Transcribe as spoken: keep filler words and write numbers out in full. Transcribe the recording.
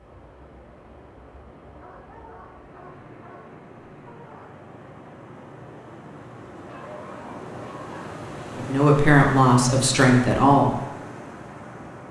No apparent loss of strength at all.